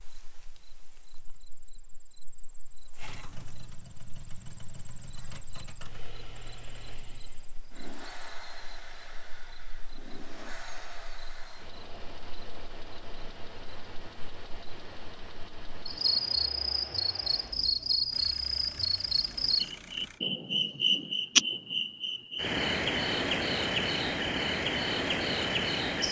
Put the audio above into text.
(no speech)